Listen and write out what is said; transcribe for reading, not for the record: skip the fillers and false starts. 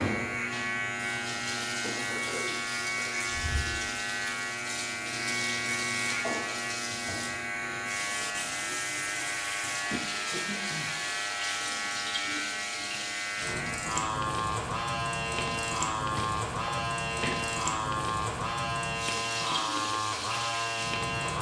(no speech)